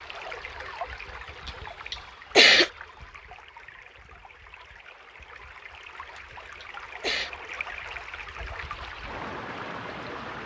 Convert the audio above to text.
(no speech)